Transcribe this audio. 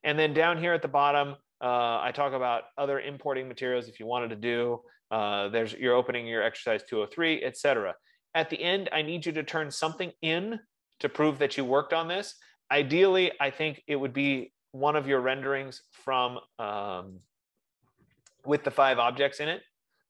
And then down here at the bottom, I talk about other importing materials if you wanted to do. You're opening your exercise 203, etc. At the end, I need you to turn something in to prove that you worked on this. Ideally, I think it would be one of your renderings from with the 5 objects in it.